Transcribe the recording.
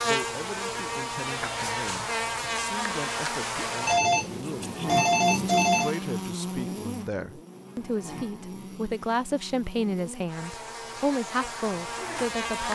evidently intending to come in, seeing them effort to enter the room, it's too greater to speak when there. To his feet, with a glass of champagne in his hand, only half full, so that the